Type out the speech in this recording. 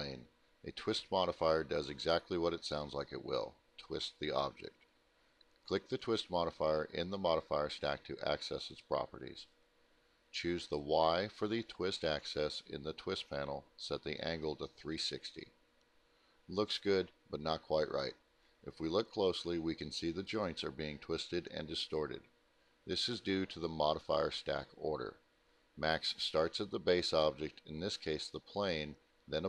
A twist modifier does exactly what it sounds like it will: twist the object. Click the twist modifier in the modifier stack to access its properties. Choose the Y for the twist axis in the twist panel. Set the angle to 360. Looks good, but not quite right. If we look closely, we can see the joints are being twisted and distorted. This is due to the modifier stack order. Max starts at the base object, in this case the plane, then